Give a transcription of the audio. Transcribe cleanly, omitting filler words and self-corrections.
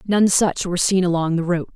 None such were seen along the route.